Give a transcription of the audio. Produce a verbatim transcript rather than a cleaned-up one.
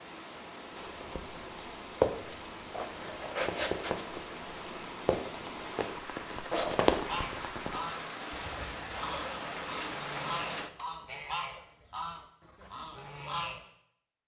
(no speech)